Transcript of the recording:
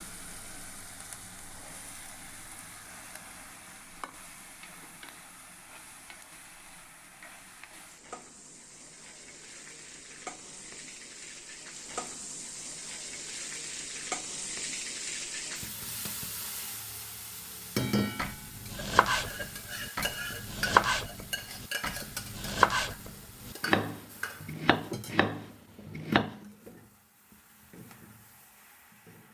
(no speech)